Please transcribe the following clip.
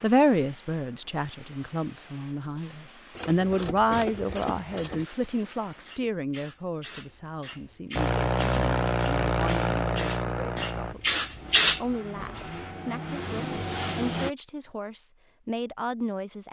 The various birds chattered in clumps along the highway, and then would rise over our heads in flitting flocks, steering their course to the south and seeming only laughed, smacked his whip, encouraged his horse, made odd noises